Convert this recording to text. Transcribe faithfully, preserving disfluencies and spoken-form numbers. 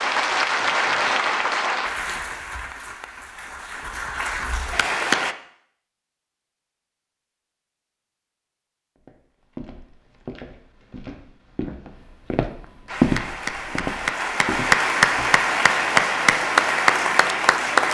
(no speech)